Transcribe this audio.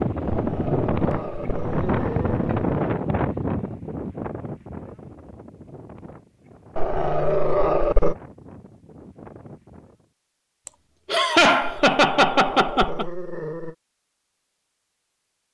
(no speech)